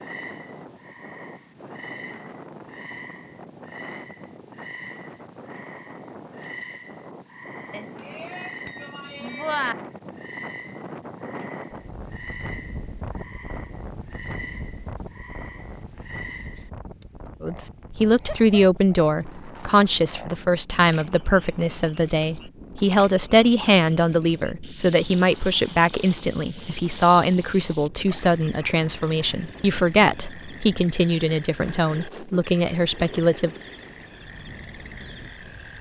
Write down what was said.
Buah. He looked through the open door, conscious for the first time of the perfectness of the day. He held a steady hand on the lever, so that he might push it back instantly if he saw in the crucible too sudden a transformation. "You forget," he continued in a different tone, looking at her speculatively.